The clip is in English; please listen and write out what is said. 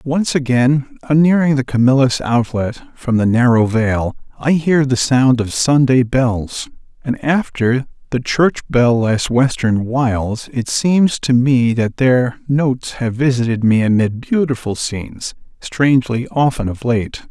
Once again, nearing the Camillus outlet from the narrow vale, I hear the sound of Sunday bells, and after the church bell-less western wilds, it seems to me that their notes have visited me amid beautiful scenes, strangely often of late.